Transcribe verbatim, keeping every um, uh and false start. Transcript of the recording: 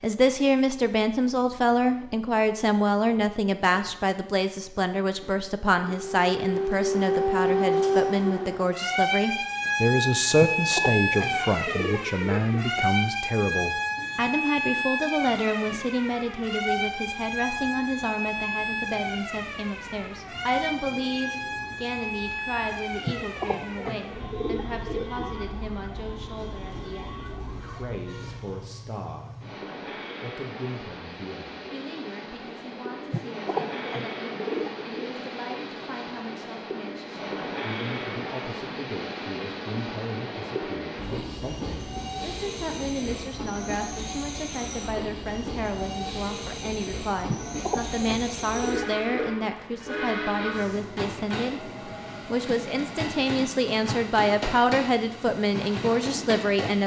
"Is this here Mister Bantam's old feller?" inquired Sam Weller, nothing abashed by the blaze of splendor which burst upon his sight in the person of the powder-headed footman with the gorgeous livery. There is a certain stage of fright in which a man becomes terrible. Adam had refolded the letter and was sitting meditatively with his head resting on his arm at the head of the bed when Seth came upstairs. "I don't believe," Ganymede cried when the eagle carried him away, and perhaps deposited him on Joe's shoulder at the end. "Craves for a star. What could bring him here?" He lingered because he wanted to see her taken to that evening, and he was delighted to find how much self-command she showed. Even to the opposite the gate, he was entirely disappointed with something. Mister Tupman and Mister Snodgrass were too much affected by their friend's heroism to offer any reply. Was not the man of sorrows there in that crucified body wherewith he ascended? Which was instantaneously answered by a powder-headed footman in gorgeous livery and a